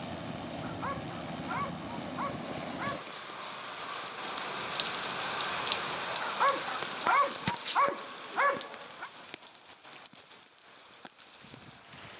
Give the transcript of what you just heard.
(no speech)